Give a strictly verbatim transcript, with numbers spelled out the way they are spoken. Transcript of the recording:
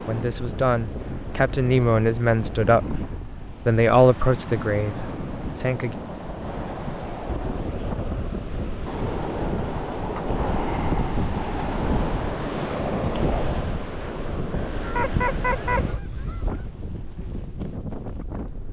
When this was done, Captain Nemo and his men stood up. Then they all approached the grave, sank again.